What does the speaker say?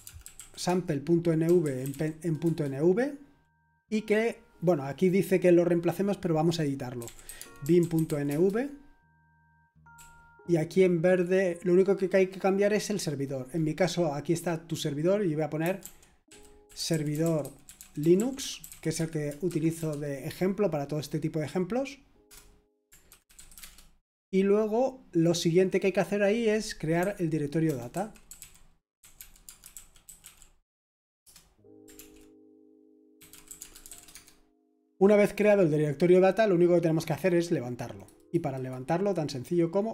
sample.nv en .nv y que, bueno, aquí dice que lo reemplacemos, pero vamos a editarlo. bin.nv y aquí en verde lo único que hay que cambiar es el servidor. En mi caso aquí está tu servidor y voy a poner servidor Linux, que es el que utilizo de ejemplo para todo este tipo de ejemplos. Y luego lo siguiente que hay que hacer ahí es crear el directorio data. Una vez creado el directorio data, lo único que tenemos que hacer es levantarlo. Y para levantarlo, tan sencillo como